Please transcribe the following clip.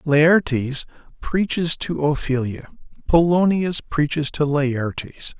Laertes preaches to Ophelia. Polonius preaches to Laertes.